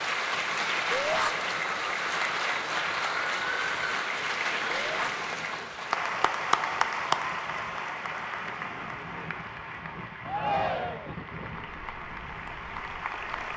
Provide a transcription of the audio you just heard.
(no speech)